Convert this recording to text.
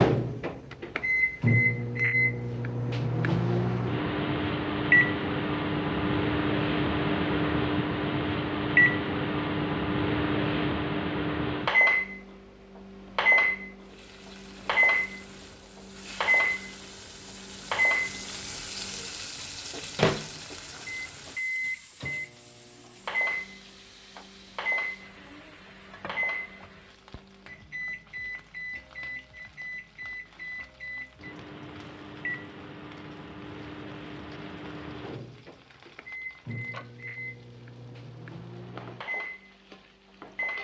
(no speech)